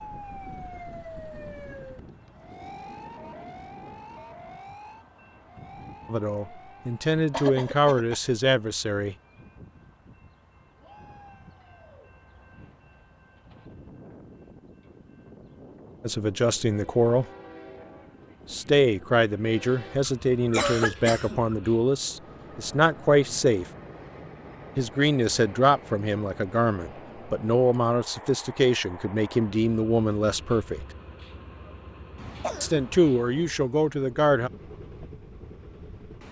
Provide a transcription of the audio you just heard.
Intended to encowardice his adversary. As of adjusting the quarrel. "Stay," cried the Major, hesitating to turn his back upon the duelists. "It's not quite safe." His greenness had dropped from him like a garment, but no amount of sophistication could make him deem the woman less perfect. "Instant 2, or you shall go to the guardhouse."